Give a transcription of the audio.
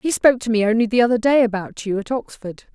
He spoke to me only the other day about you at Oxford.